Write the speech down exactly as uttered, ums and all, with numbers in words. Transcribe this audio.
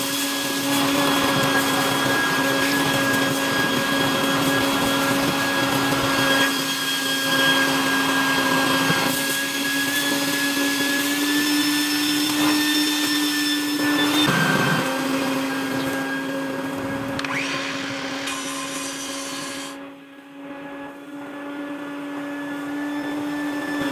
(no speech)